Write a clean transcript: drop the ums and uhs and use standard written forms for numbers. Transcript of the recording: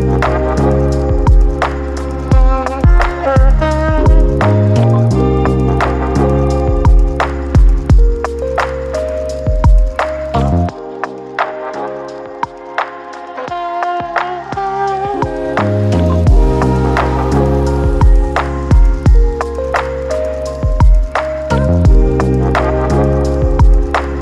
(no speech)